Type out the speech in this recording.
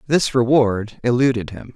This reward eluded him.